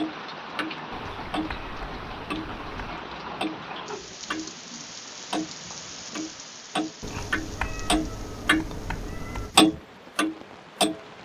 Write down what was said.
(no speech)